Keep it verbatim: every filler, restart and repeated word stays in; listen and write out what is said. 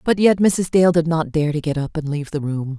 But yet Missus Dale did not dare to get up and leave the room.